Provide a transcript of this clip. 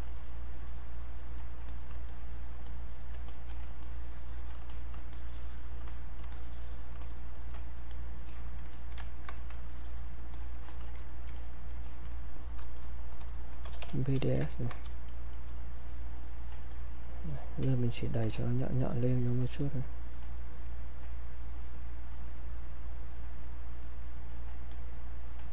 BDS này. Giờ mình chỉ đẩy cho nó nhọn lên cho một chút thôi.